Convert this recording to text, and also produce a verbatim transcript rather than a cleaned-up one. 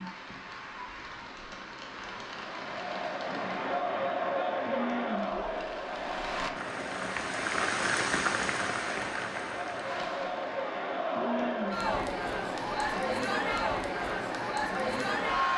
(no speech)